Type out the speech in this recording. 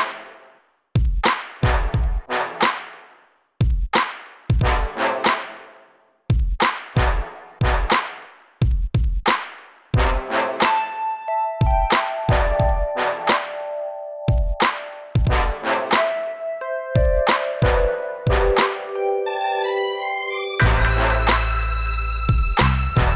(no speech)